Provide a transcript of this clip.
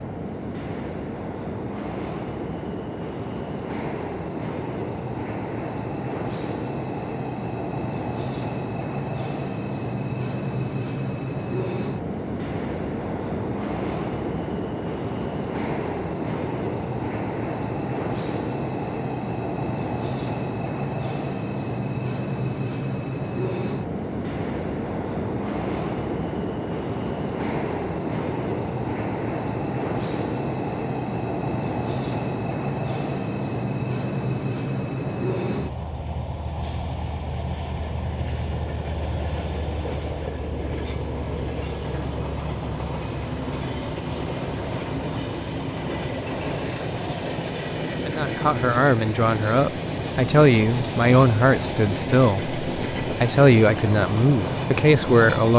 Caught her arm and drawn her up. I tell you, my own heart stood still. I tell you, I could not move. The case where a